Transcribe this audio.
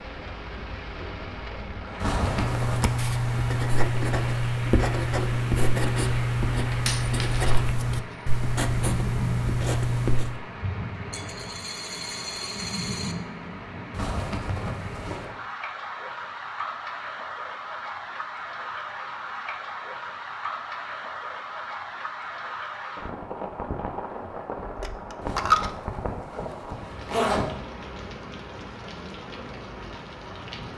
(no speech)